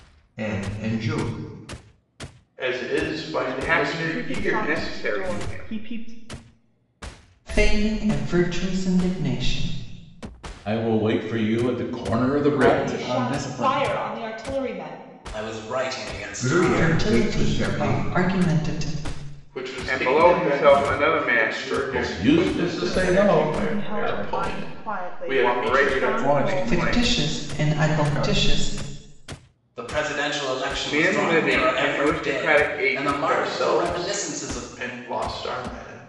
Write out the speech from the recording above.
and enjoy. As it is, finding necessary here necessary. He peeped. Feigning and virtuous indignation. I will wait for you at the corner of the bridge. To shout fire on the artillerymen. I was writing against futility of argumentative. Which was and below himself another man stood. Useless to say no. We have great fictitious and adventitious. The presidential election was drawn nearer every day, and the marks are reminiscences of lost our men.